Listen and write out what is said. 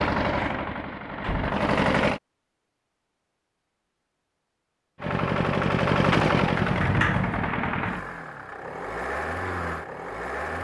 (no speech)